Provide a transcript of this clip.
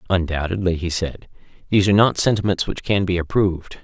"Undoubtedly," he said, "these are not sentiments which can be approved.